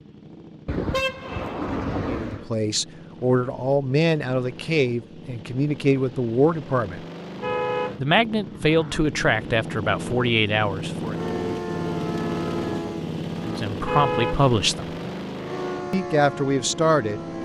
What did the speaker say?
The place ordered all men out of the cave and communicated with the War Department. The magnet failed to attract after about 48 hours for it, and promptly published them. A week after we have started,